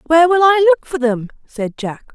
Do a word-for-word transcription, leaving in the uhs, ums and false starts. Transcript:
"Where will I look for them?" said Jack.